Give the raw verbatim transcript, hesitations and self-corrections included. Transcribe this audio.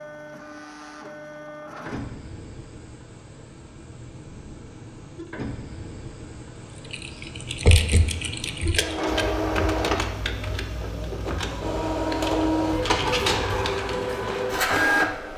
(no speech)